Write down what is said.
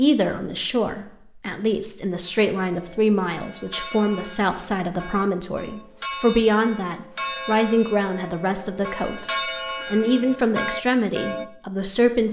either on the shore, at least in the straight line of 3 miles which formed the south side of the promontory, for beyond that, rising ground had the rest of the coast, and even from the extremity of the serpentine